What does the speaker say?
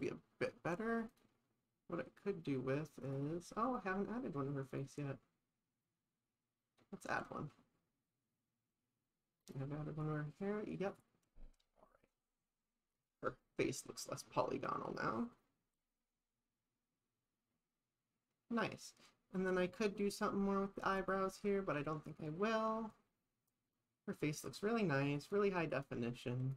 be a bit better. What I could do with is, oh, I haven't added one of her face yet. Let's add one. I have added one of her hair. Yep. All right. Her face looks less polygonal now. Nice. And then I could do something more with the eyebrows here, but I don't think I will. Her face looks really nice, really high definition.